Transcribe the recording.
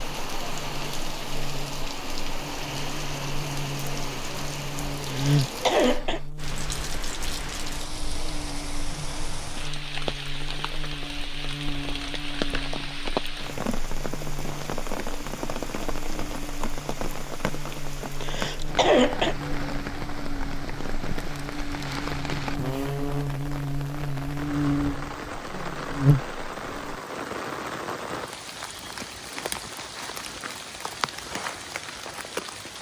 (no speech)